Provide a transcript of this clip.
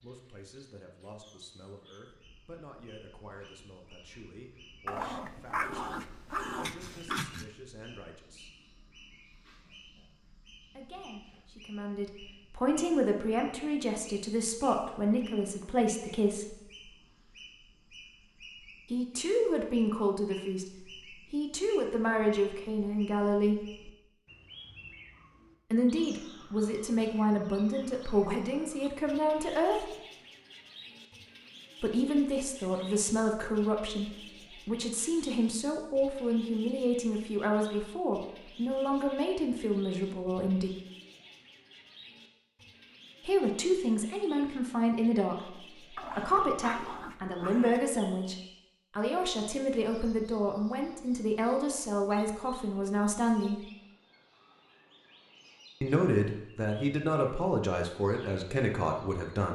Most places that have lost the smell of earth, but not yet acquired the smell of patchouli or factory, are just as suspicious and righteous. Again, she commanded, pointing with a peremptory gesture to the spot where Nicholas had placed the kiss. He too had been called to the feast. He too at the marriage of Cana in Galilee. And indeed, was it to make wine abundant at poor weddings he had come down to earth? But even this thought of the smell of corruption, which had seemed to him so awful and humiliating a few hours before, no longer made him feel miserable or indignant. Here are two things any man can find in the dark: a carpet tap and a Limburger sandwich. Alyosha timidly opened the door and went into the elder's cell where his coffin was now standing. He noted that he did not apologize for it as Kennicott would have done.